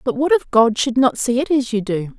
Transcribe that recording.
But what if God should not see it as you do?